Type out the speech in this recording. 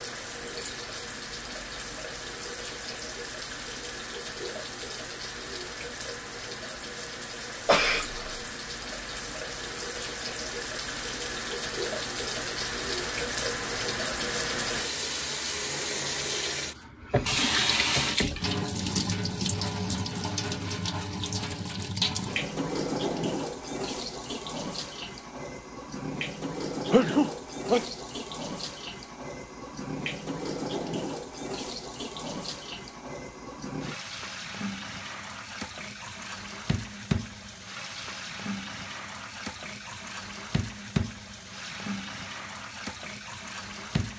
(no speech)